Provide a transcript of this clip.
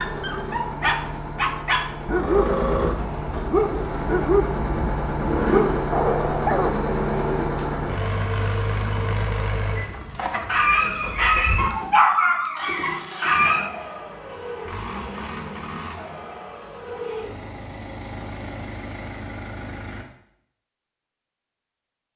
(no speech)